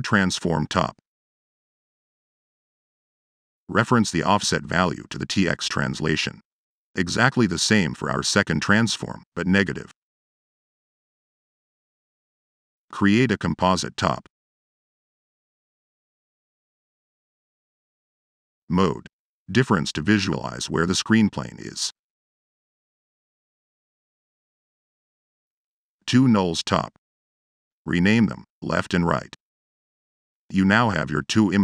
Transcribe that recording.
transform top. Reference the offset value to the TX translation. Exactly the same for our second transform, but negative. Create a composite top. Mode. Difference to visualize where the screen plane is. 2 nulls top. Rename them left and right. You now have your 2 images.